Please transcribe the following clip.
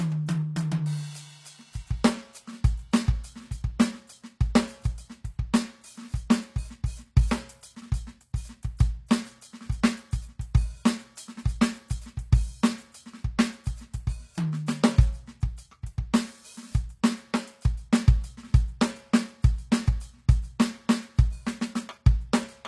(no speech)